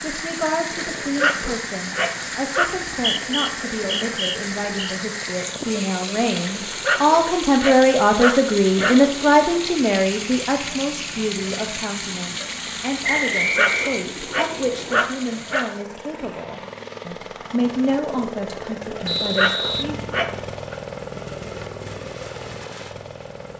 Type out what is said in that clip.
With regard to the queen's person, a circumstance not to be omitted in writing the history of the female reign, all contemporary authors agree in ascribing to Mary the utmost beauty of countenance and elegance of shape of which the human form is capable. Made no offer to partake in others' pleasure.